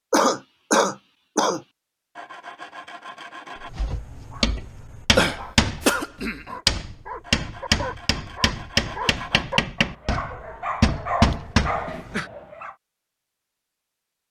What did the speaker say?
(no speech)